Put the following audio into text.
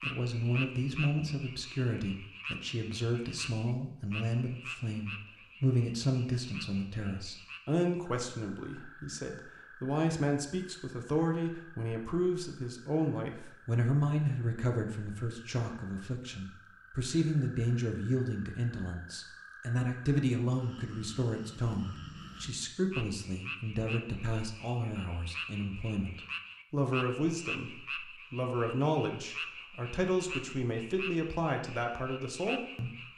It was in one of these moments of obscurity that she observed a small and lambent flame moving at some distance on the terrace. "Unquestionably," he said, "the wise man speaks with authority when he approves of his own life." When her mind had recovered from the first shock of affliction, perceiving the danger of yielding to indolence, and that activity alone could restore its tone, she scrupulously endeavored to pass all her hours in employment. Lover of wisdom, lover of knowledge, are titles which we may fitly apply to that part of the soul?